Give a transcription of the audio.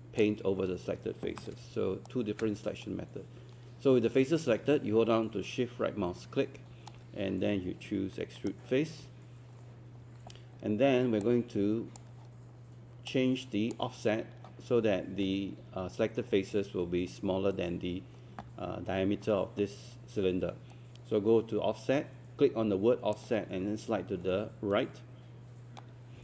paint over the selected faces. So 2 different selection methods. So with the faces selected, you hold down to Shift right mouse click, and then you choose Extrude Face. And then we're going to change the offset so that the selected faces will be smaller than the diameter of this cylinder. So go to Offset, click on the word Offset, and then slide to the right.